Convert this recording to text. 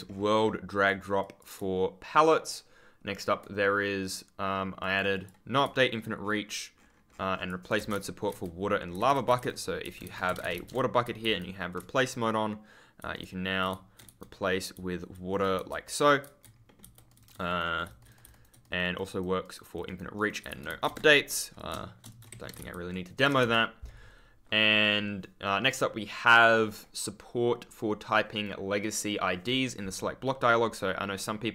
world drag drop for pallets. Next up, there is, I added no update, infinite reach, and replace mode support for water and lava buckets. So if you have a water bucket here and you have replace mode on, you can now replace with water like so. And also works for infinite reach and no updates. Don't think I really need to demo that. And next up, we have support for typing legacy IDs in the select block dialog. So I know some people